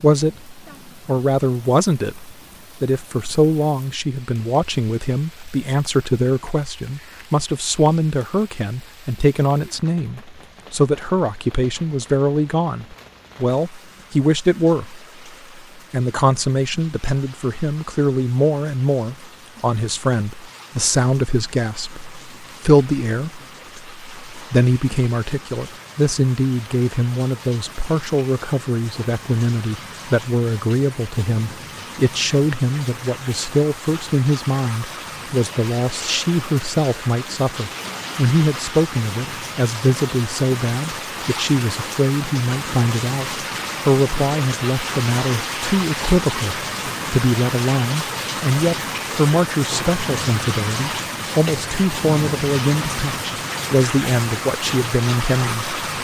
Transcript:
Was it, or rather wasn't it, that if for so long she had been watching with him, the answer to their question must have swum into her ken and taken on its name, so that her occupation was verily gone? Well, he wished it were, and the consummation depended for him clearly more and more on his friend. The sound of his gasp filled the air. Then he became articulate. This indeed gave him one of those partial recoveries of equanimity that were agreeable to him. It showed him that what was still first in his mind was the loss she herself might suffer. When he had spoken of it as visibly so bad that she was afraid he might find it out, her reply had left the matter too equivocal to be let alone, and yet for Marcher's special sensibility, almost too formidable again to touch, was the end of what she had been intending.